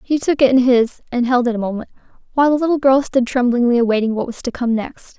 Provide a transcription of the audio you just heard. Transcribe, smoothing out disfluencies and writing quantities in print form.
He took it in his and held it a moment, while the little girl stood tremblingly awaiting what was to come next.